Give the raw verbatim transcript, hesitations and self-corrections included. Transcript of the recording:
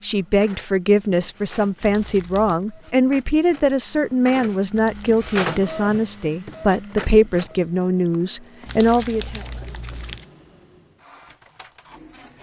She begged forgiveness for some fancied wrong, and repeated that a certain man was not guilty of dishonesty. But the papers give no news, and all the attempts